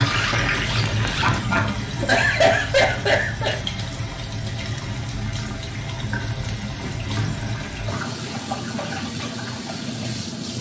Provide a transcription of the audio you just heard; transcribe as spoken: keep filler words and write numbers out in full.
(no speech)